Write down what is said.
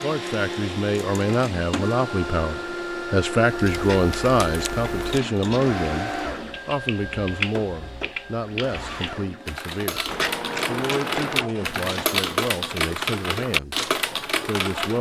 Large factories may or may not have monopoly power. As factories grow in size, competition among them often becomes more, not less, complete and severe. The word frequently implies great wealth in a single hand, so this wealth